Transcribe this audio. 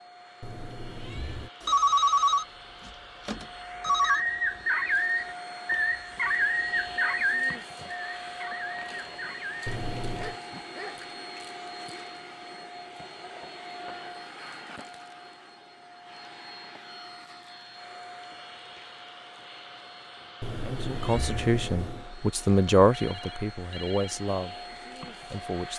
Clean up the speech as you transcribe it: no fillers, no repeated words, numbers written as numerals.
Constitution, which the majority of the people had always loved, and for which